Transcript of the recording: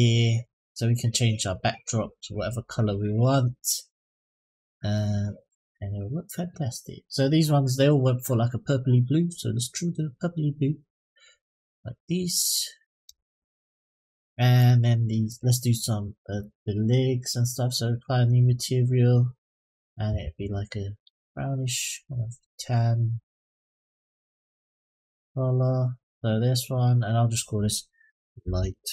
here, so we can change our backdrop to whatever color we want, and it will look fantastic. So these ones, they all went for like a purpley blue, so let's draw the purpley blue like this. And then these, let's do some the legs and stuff. So apply a new material, and it'd be like a brownish kind of tan color. So this one, and I'll just call this light